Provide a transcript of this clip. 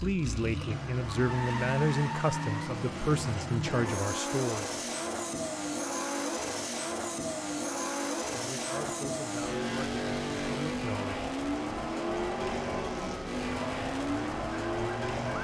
pleased lately in observing the manners and customs of the persons in charge of our stores.